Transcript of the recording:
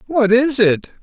What is it?